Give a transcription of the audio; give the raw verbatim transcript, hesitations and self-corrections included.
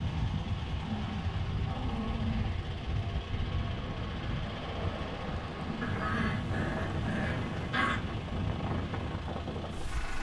(no speech)